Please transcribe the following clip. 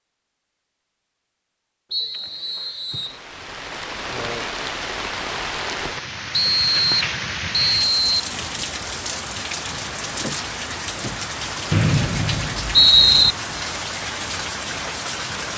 (no speech)